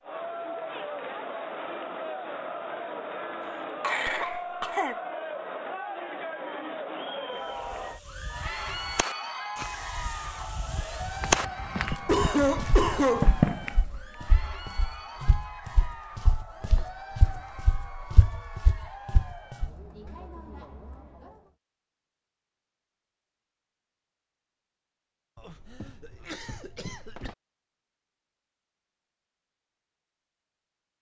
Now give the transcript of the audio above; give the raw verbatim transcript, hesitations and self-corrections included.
(no speech)